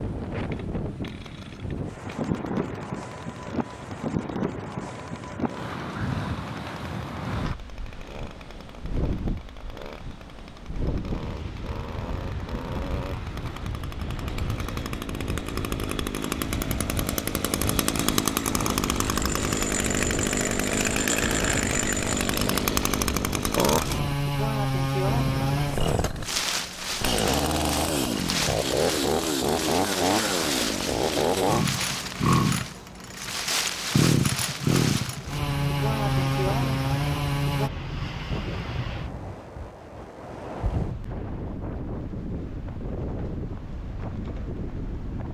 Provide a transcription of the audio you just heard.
(no speech)